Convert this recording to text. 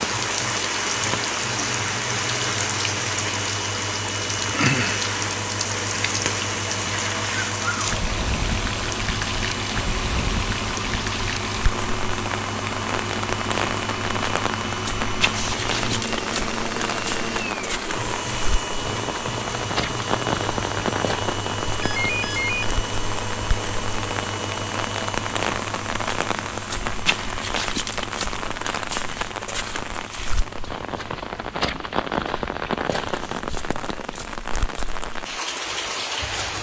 (no speech)